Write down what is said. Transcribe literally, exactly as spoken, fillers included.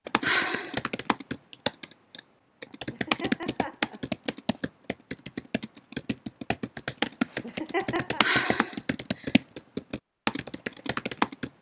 (no speech)